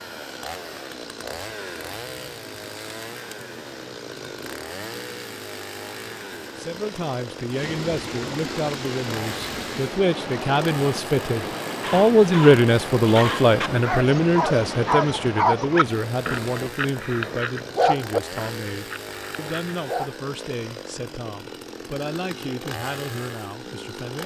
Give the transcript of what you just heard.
Several times the young investor looked out of the windows with which the cabin was fitted. All was in readiness for the long flight, and a preliminary test had demonstrated that the Whizzer had been wonderfully improved by the changes Tom made. "You've done enough for the first day," said Tom, "but I'd like you to handle her now, Mr. Fenwick."